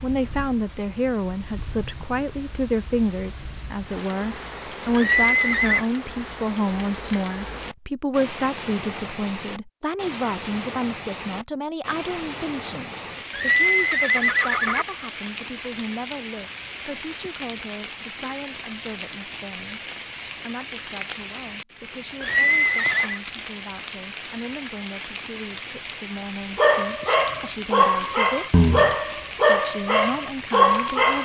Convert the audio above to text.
when they found that their heroine had slipped quietly through their fingers, as it were, and was back in her own peaceful home once more. People were sadly disappointed. Fanny's writings, if understood not, are merely idle inventions, the series of events that never happened to people who never lived. Her teacher called her the silent, observant Miss Burney, and that described her well, because she was always questioning people about her and remembering their peculiar tricks of manner and speech. "She can doubt, is it?" said she, not unkindly, but